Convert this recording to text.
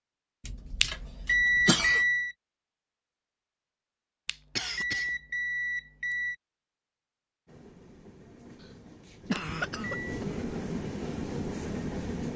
(no speech)